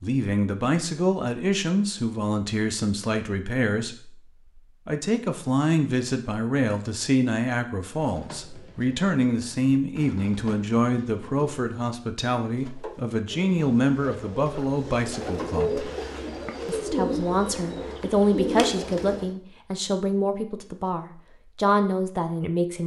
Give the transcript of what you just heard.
Leaving the bicycle at Isham's, who volunteers some slight repairs, I take a flying visit by rail to see Niagara Falls, returning the same evening to enjoy the proffered hospitality of a genial member of the Buffalo Bicycle Club. Mrs. Tubbs wants her. It's only because she's good looking, and she'll bring more people to the bar. John knows that, and it makes him